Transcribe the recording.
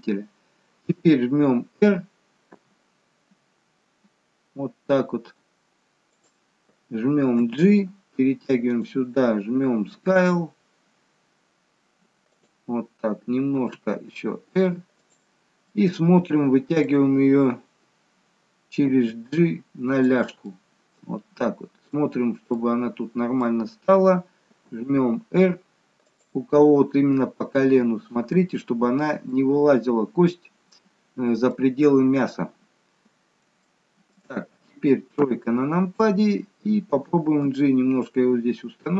Теперь жмем R. Вот так вот. Жмем G. Перетягиваем сюда. Жмем Scale. Вот так. Немножко еще R. И смотрим, вытягиваем ее через G на ляжку. Вот так вот. Смотрим, чтобы она тут нормально стала. Жмем R. У кого-то именно по колену смотрите, чтобы она не вылазила кость за пределы мяса. Так, теперь тройка на нампаде. И попробуем G немножко его здесь установить.